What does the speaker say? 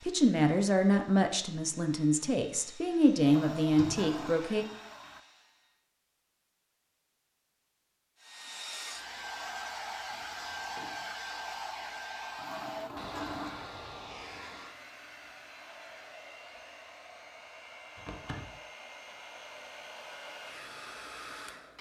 Kitchen matters are not much to Miss Linton's taste, being a dame of the antique brocade.